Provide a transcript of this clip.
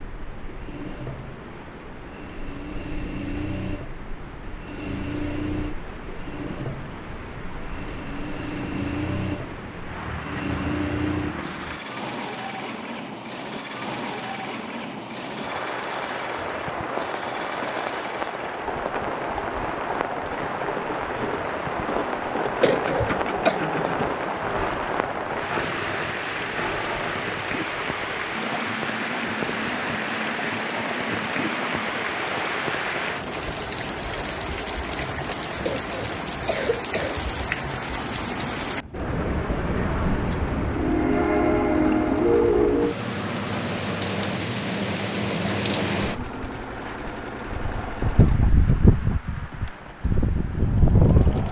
(no speech)